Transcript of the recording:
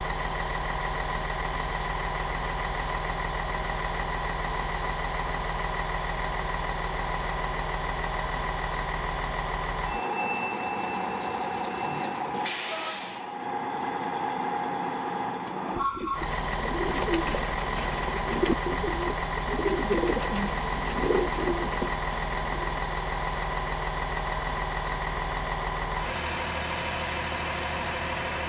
(no speech)